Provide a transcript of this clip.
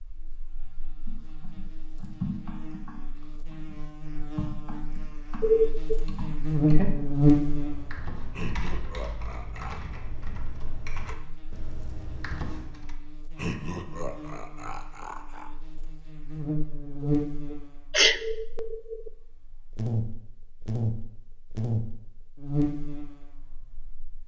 Okay.